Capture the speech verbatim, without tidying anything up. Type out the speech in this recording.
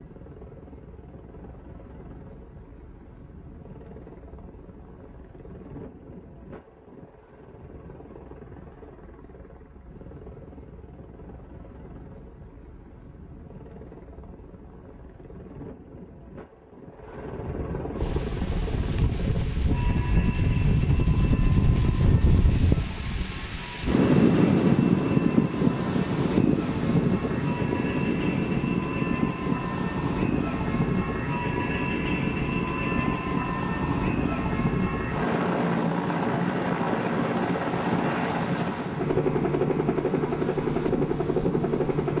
(no speech)